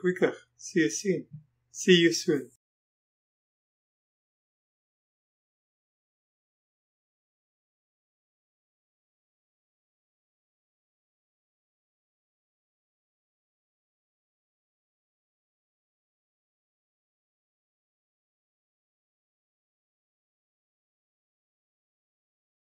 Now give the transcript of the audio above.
Prekach. See you soon.